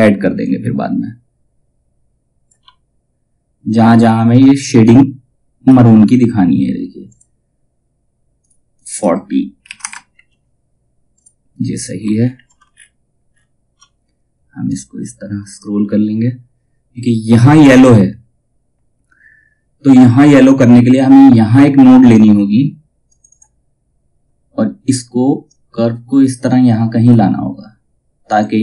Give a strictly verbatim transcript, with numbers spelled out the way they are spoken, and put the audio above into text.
Add कर देंगे फिर बाद में। जहां जहां हमें ये शेडिंग मरून की दिखानी है, देखिए फोर्टी ये सही है। हम इसको इस तरह स्क्रॉल कर लेंगे। देखिए यहां येलो है, तो यहां येलो करने के लिए हमें यहां एक नोड लेनी होगी और इसको कर्व को इस तरह यहां कहीं लाना होगा ताकि